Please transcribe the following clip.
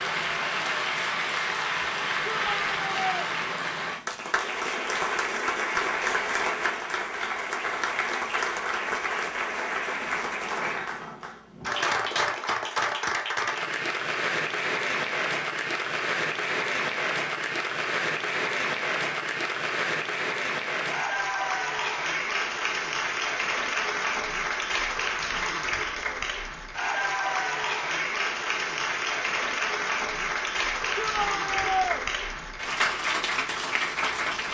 (no speech)